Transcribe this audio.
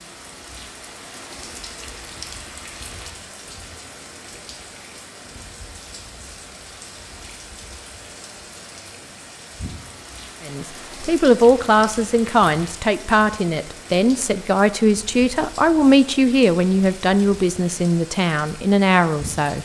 People of all classes and kinds take part in it. Then, said Guy to his tutor, I will meet you here when you have done your business in the town, in an hour or so.